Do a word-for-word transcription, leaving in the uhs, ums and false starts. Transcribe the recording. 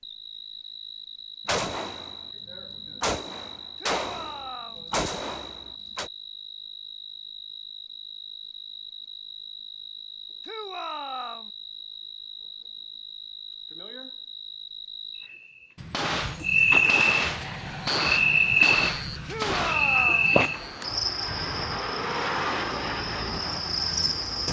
Familiar?